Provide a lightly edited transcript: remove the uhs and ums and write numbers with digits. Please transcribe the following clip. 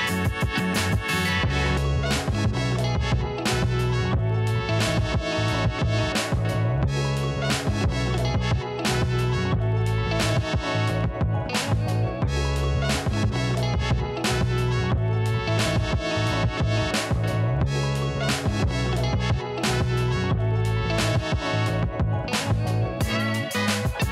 (no speech)